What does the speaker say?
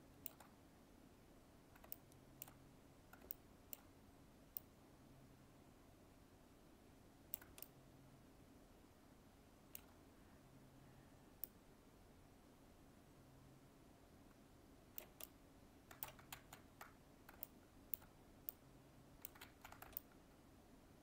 (no speech)